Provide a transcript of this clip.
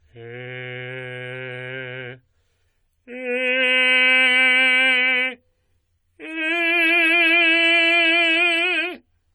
(no speech)